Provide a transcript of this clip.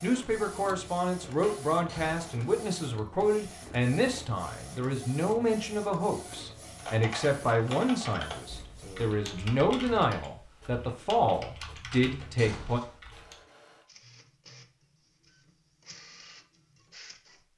Newspaper correspondents wrote, broadcast, and witnesses were quoted, and this time there is no mention of a hoax. And except by one scientist, there is no denial that the fall did take place.